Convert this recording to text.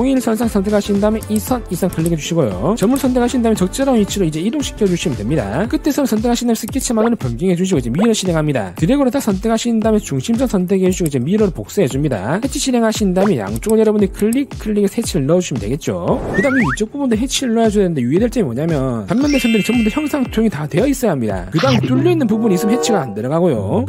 통일선상 선택하신 다음에 이 선 이상 클릭해 주시고요. 점을 선택하신 다음에 적절한 위치로 이제 이동시켜 주시면 됩니다. 끝에서 선택하신 다음에 스케치 마감을 변경해 주시고 이제 미러 실행합니다. 드래그로 딱 선택하신 다음에 중심선 선택해 주시고 이제 미러를 복사해 줍니다. 해치 실행하신 다음에 양쪽을 여러분들이 클릭해서 해치를 넣어주시면 되겠죠. 그 다음에 위쪽 부분도 해치를 넣어줘야 되는데 유의될 점이 뭐냐면 단면대 선들이 전부 다 형상통이 다 되어 있어야 합니다. 그 다음 뚫려있는 부분이 있으면 해치가 안 들어가고요.